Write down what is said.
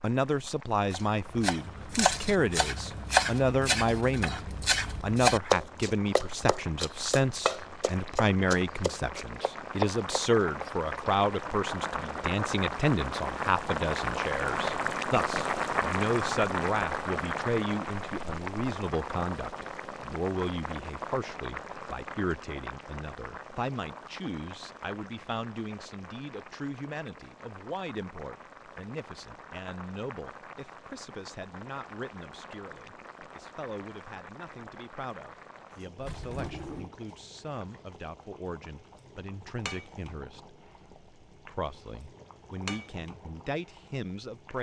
Another supplies my food, whose care it is. Another my raiment. Another hath given me perceptions of sense and primary conceptions. It is absurd for a crowd of persons to be dancing attendance on half a dozen chairs. Thus, no sudden wrath will betray you into unreasonable conduct, nor will you behave harshly by irritating another. If I might choose, I would be found doing some deed of true humanity, of wide import, beneficent and noble. If Chrysippus had not written obscurely, this fellow would have had nothing to be proud of. The above selection includes some of doubtful origin, but intrinsic interest. Crossly, when we can indite hymns of praise